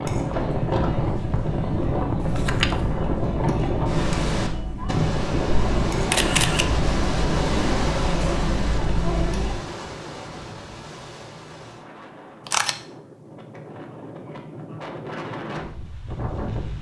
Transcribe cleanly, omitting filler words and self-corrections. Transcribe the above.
(no speech)